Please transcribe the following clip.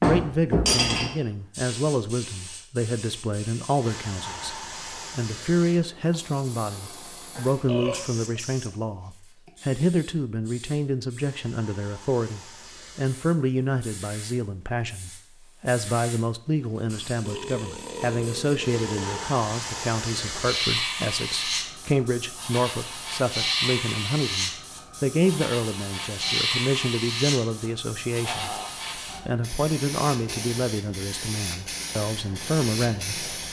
Great vigor from the beginning, as well as wisdom, they had displayed in all their counsels, and a furious, headstrong body, broken loose from the restraint of law, had hitherto been retained in subjection under their authority, and firmly united by zeal and passion, as by the most legal and established government, having associated in their cause the counties of Hertford, Essex, Cambridge, Norfolk, Suffolk, Lincoln, and Huntingdon. They gave the Earl of Manchester a commission to be general of the association, and appointed an army to be levied under his command, themselves in firm array,